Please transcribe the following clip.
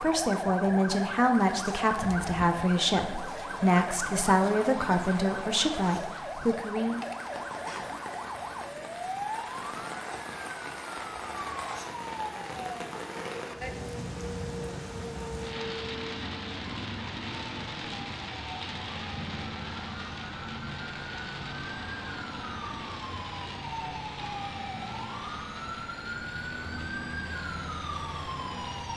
First, therefore, they mention how much the captain is to have for his ship. Next, the salary of the carpenter or shipwright, who careen.